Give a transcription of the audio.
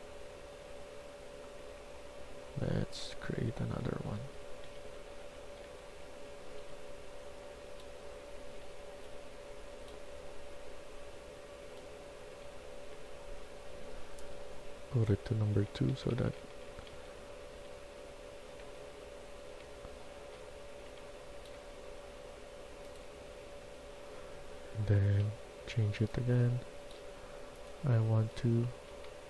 Let's create another one. Put it to number 2 so that then change it again. I want to